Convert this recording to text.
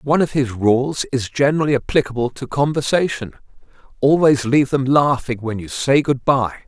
One of his rules is generally applicable to conversation. Always leave them laughing when you say goodbye.